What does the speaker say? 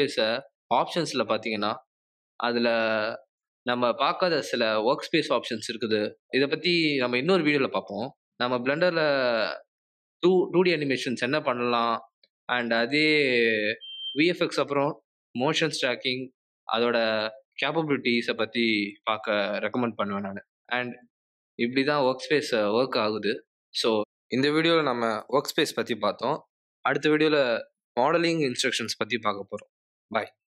ஆப்ஷன்ஸில் பார்த்தீங்கன்னா அதில் நம்ம பார்க்காத சில ஒர்க் ஸ்பேஸ் ஆப்ஷன்ஸ் இருக்குது. இதை பற்றி நம்ம இன்னொரு வீடியோவில் பார்ப்போம். நம்ம பிளெண்டரில் 2D அனிமேஷன்ஸ் என்ன பண்ணலாம், அண்ட் அதே விஎஃப்எக்ஸ் அப்புறம் மோஷன் ஸ்ட்ராக்கிங் அதோட கேப்பபிலிட்டிஸை பற்றி பார்க்க ரெக்கமெண்ட் பண்ணுவேன் நான். அண்ட் இப்படி தான் ஒர்க் ஸ்பேஸ் ஒர்க் ஆகுது. ஸோ இந்த வீடியோவில் நம்ம ஒர்க் ஸ்பேஸ் பற்றி பார்த்தோம். அடுத்த வீடியோவில் மாடலிங் இன்ஸ்ட்ரக்ஷன்ஸ் பற்றி பார்க்க போகிறோம். பாய்.